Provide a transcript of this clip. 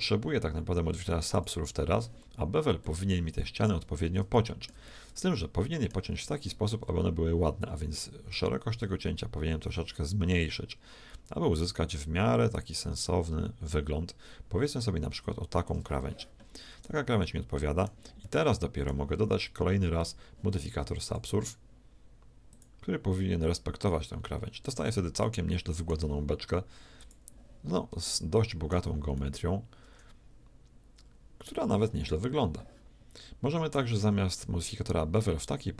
Potrzebuję tak naprawdę modyfikatora subsurf teraz, a bevel powinien mi te ściany odpowiednio pociąć. Z tym, że powinien je pociąć w taki sposób, aby one były ładne, a więc szerokość tego cięcia powinienem troszeczkę zmniejszyć, aby uzyskać w miarę taki sensowny wygląd. Powiedzmy sobie na przykład o taką krawędź. Taka krawędź mi odpowiada i teraz dopiero mogę dodać kolejny raz modyfikator subsurf, który powinien respektować tę krawędź. Dostaję wtedy całkiem nieźle wygładzoną beczkę, no, z dość bogatą geometrią, która nawet nieźle wygląda. Możemy także zamiast modyfikatora bevel w takiej